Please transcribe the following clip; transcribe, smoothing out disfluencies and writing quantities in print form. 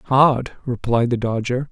"Odd," replied the Dodger.